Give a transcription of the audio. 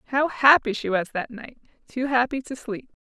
How happy she was that night, too happy to sleep.